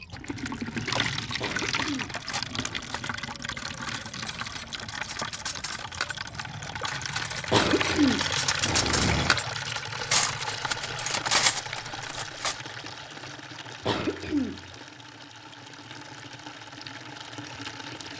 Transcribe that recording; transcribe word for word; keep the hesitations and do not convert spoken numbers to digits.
(no speech)